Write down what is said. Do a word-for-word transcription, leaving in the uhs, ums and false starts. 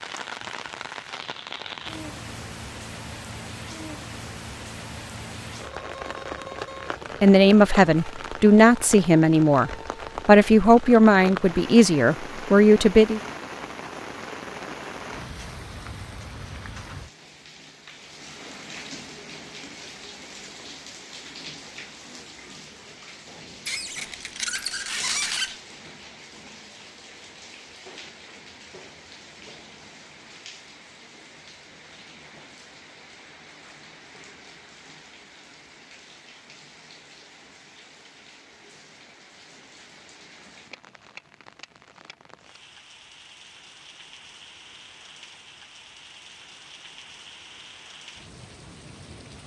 In the name of heaven, do not see him any more. But if you hope your mind would be easier, were you to bid...